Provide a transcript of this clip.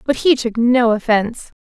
but he took no offense.